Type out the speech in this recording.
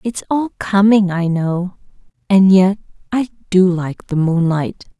It's all coming, I know. And yet, I do like the moonlight.